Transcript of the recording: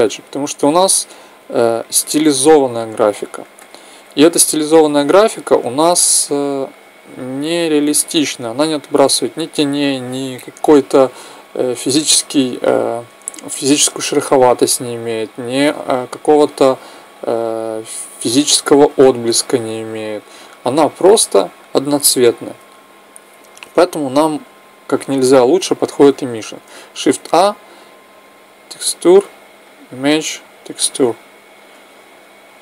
Опять же, потому что у нас стилизованная графика. И эта стилизованная графика у нас нереалистична. Она не отбрасывает ни теней, ни какой-то физическую шероховатость не имеет, ни какого-то физического отблеска не имеет. Она просто одноцветная. Поэтому нам как нельзя лучше подходит Emission. Shift-A, текстур, Image, текстур.